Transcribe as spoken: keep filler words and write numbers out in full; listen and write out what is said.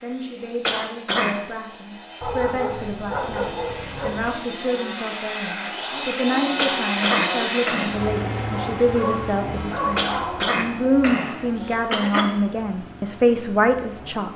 Then she bade the others go to Bracken for a bed for the Black Cat, and Ralph assured himself therein. But the night of the time she sat looking at the lake as she busied herself with his friend, and gloom seemed gathering on him again, his face white as chalk.